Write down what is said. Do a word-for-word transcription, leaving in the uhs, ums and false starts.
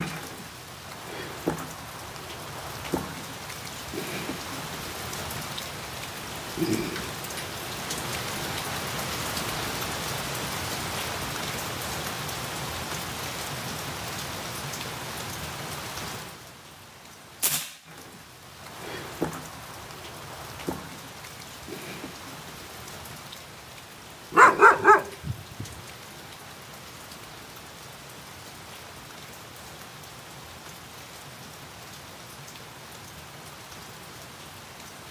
(no speech)